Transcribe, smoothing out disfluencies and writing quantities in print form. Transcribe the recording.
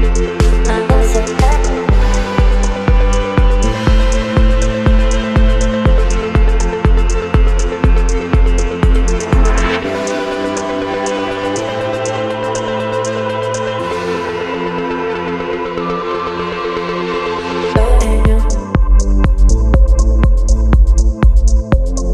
(no speech)